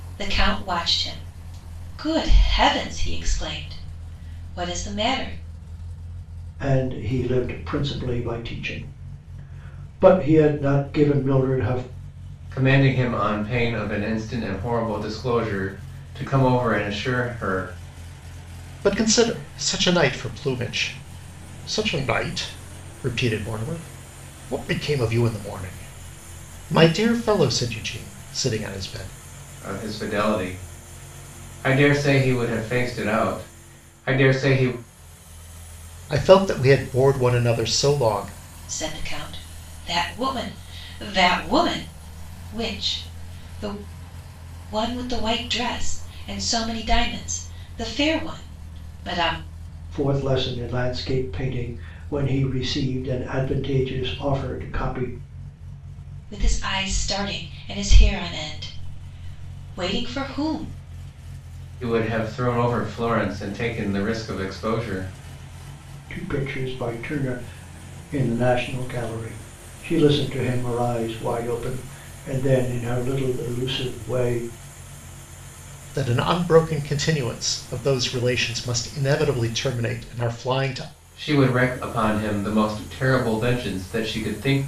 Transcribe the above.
The Count watched him. "Good heavens!" he exclaimed. "What is the matter?" And he lived principally by teaching. But he had not given Mildred her... commanding him on pain of an instant and horrible disclosure to come over and assure her. "But consider, such a night for plumage." "Such a night?" repeated Mortimer. "What became of you in the morning?" "My dear fellow," said Eugene, sitting on his bed. "Of his fidelity. I dare say he would have faced it out. I dare say he..." "I felt that we had bored one another so long," said the Count. That woman! Which? The one with the white dress and so many diamonds. The fair one. Madame..." Fourth lesson in landscape painting, when he received an advantageous offer to copy. "With his eyes starting and his hair on end. Waiting for whom?" "He would have thrown over Florence and taken the risk of exposure." 2 pictures by Turner in the National Gallery. She listened to him, her eyes wide open, and then, in her little elusive way, "That an unbroken continuance of those relations must inevitably terminate in our flying to..." She would wreak upon him the most terrible vengeance that she could think